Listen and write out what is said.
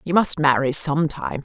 You must marry sometime.